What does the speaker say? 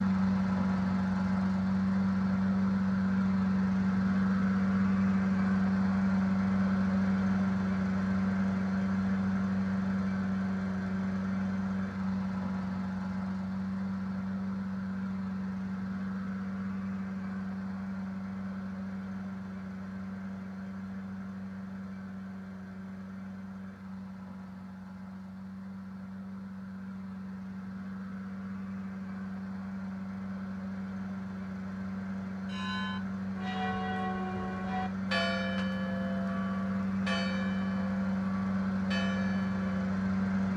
(no speech)